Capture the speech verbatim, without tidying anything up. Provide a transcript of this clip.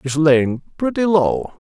is laying pretty low.